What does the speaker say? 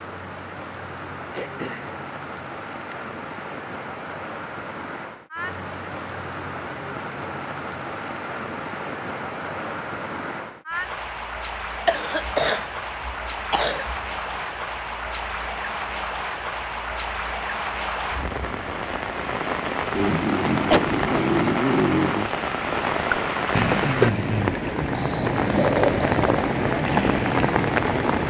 (no speech)